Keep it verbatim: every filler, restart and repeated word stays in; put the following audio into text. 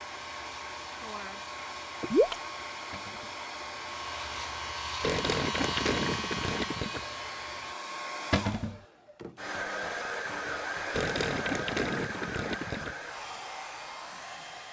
(no speech)